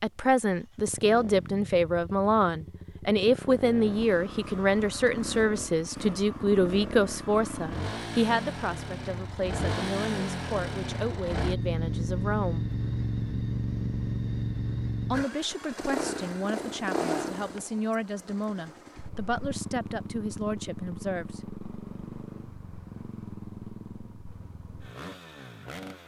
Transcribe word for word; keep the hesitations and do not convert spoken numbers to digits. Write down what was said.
At present, the scale dipped in favor of Milan, and if within the year he could render certain services to Duke Ludovico Sforza, he had the prospect of a place at the Milanese court which outweighed the advantages of Rome. On the bishop requesting one of the chaplains to help the Signora Desdemona, the butler stepped up to his lordship and observed,